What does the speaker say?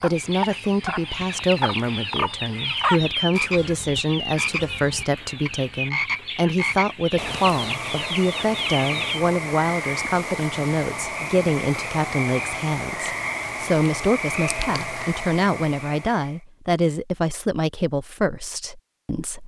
It is not a thing to be passed over, murmured the attorney, who had come to a decision as to the first step to be taken, and he thought with a qualm of the effect of one of Wilder's confidential notes getting into Captain Lake's hands. So Miss Dorcas must pack and turn out whenever I die, that is, if I slip my cable first.